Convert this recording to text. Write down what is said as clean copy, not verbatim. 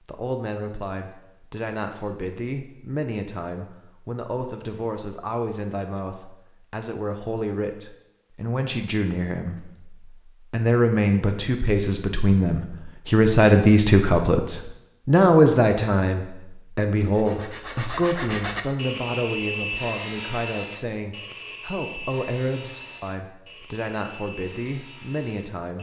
The old man replied, "Did I not forbid thee? Many a time, when the oath of divorce was always in thy mouth, as it were holy writ." And when she drew near him, and there remained but 2 paces between them, he recited these 2 couplets. "Now is thy time." And behold, a scorpion stung the Badawi in the paw, and he cried out, saying, "Help, O Arabs!" "Did I not forbid thee? Many a time."